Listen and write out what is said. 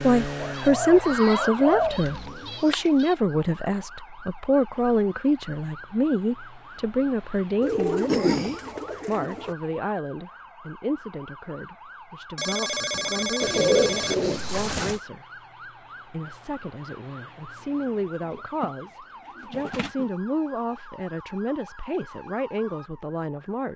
Why, her senses must have left her, or she never would have asked a poor crawling creature like me to bring up her dainty little march over the island. An incident occurred which developed the slumbering instinct of the swamp racer. In a second, as it were, and seemingly without cause, Jack was seen to move off at a tremendous pace at right angles with the line of march.